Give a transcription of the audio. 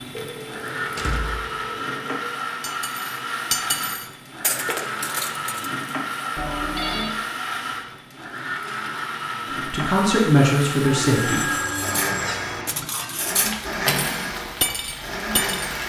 to concert measures for their safety.